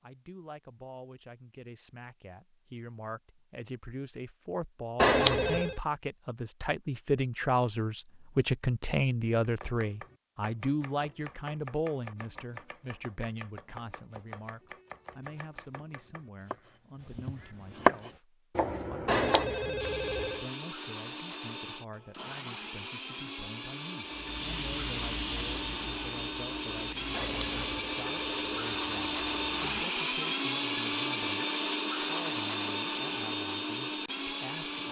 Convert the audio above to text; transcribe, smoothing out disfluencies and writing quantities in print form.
"I do like a ball which I can get a smack at," he remarked as he produced a fourth ball in the same pocket of his tightly fitting trousers which had contained the other three. "I do like your kind of bowling, mister," Mr. Benyon would constantly remark. "I may have some money somewhere, unbeknown to myself. So I must say I do think it hard that all the expenses should be borne by me. I know that I felt that I should have a shot or a job. The reputation of the inhabitants called on me at my lodgings to ask